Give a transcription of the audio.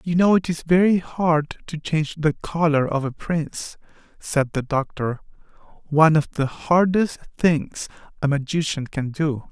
"You know it is very hard to change the color of a prince," said the doctor. "One of the hardest things a magician can do."